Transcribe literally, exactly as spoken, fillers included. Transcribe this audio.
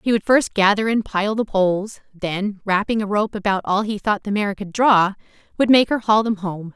He would first gather and pile the poles, then, wrapping a rope about all he thought the mare could draw, would make her haul them home.